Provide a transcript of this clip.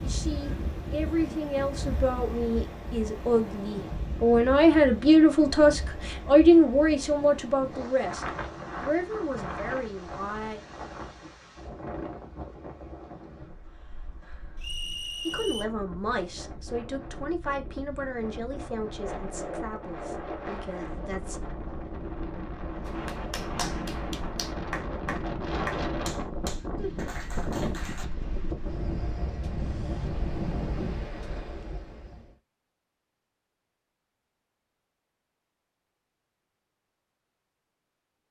See, everything else about me is ugly. But when I had a beautiful tusk, I didn't worry so much about the rest. The river was very wide. He couldn't live on mice, so he took 25 peanut butter and jelly sandwiches and 6 apples. Because that's...